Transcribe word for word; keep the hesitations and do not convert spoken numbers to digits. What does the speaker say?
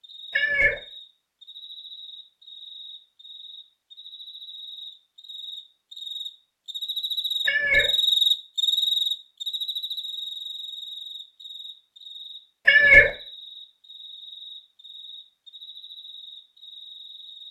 (no speech)